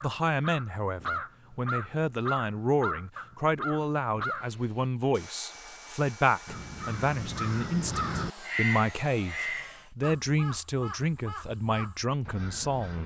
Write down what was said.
The higher men, however, when they heard the lion roaring, cried all aloud as with one voice, fled back, and vanished in an instant. In my cave, their dream still drinketh at my drunken song.